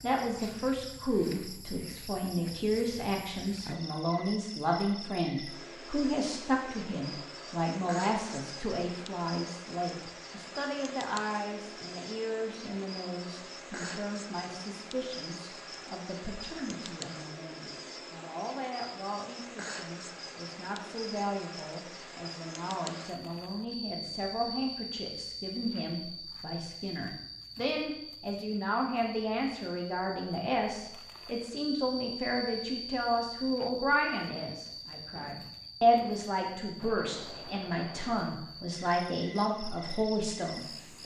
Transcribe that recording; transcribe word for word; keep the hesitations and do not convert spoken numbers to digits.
That was the first clue to explain the curious actions of Maloney's loving friend, who has stuck to him like molasses to a fly's leg. The study of the eyes and the ears and the nose confirms my suspicions of the paternity of Maloney. But all that, while interesting, was not so valuable as the knowledge that Maloney had several handkerchiefs given him by Skinner. Then, as you now have the answer regarding the S, it seems only fair that you tell us who O'Brien is, I cried. My head was like to burst, and my tongue was like a lump of holystone.